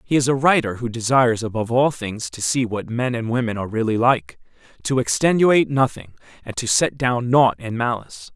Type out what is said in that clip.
He is a writer who desires above all things to see what men and women are really like, to extenuate nothing, and to set down naught in malice.